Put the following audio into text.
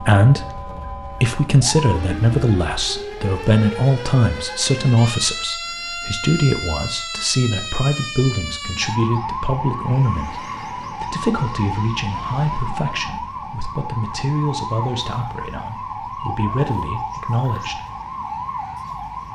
And if we consider that nevertheless there have been at all times certain officers whose duty it was to see that private buildings contributed to public ornament, the difficulty of reaching high perfection with but the materials of others to operate on will be readily acknowledged.